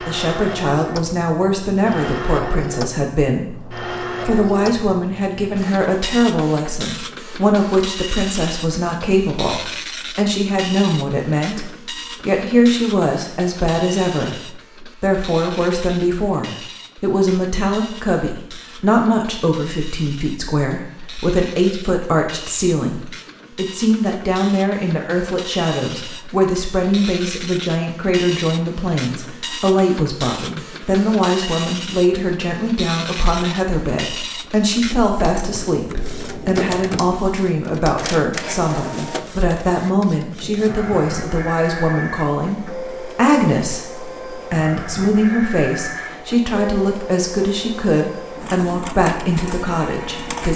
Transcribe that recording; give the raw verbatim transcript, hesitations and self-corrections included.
The shepherd child was now worse than ever the poor princess had been, for the wise woman had given her a terrible lesson, one of which the princess was not capable, and she had known what it meant. Yet here she was, as bad as ever, therefore worse than before. It was a metallic cubby, not much over fifteen feet square, with an eight-foot arched ceiling. It seemed that down there in the earthlit shadows, where the spreading base of the giant crater joined the plains, a light was bobbing. Then the wise woman laid her gently down upon the heather bed, and she fell fast asleep, and had an awful dream about her somebody. But at that moment she heard the voice of the wise woman calling, "Agnes!" And, smoothing her face, she tried to look as good as she could, and walked back into the cottage.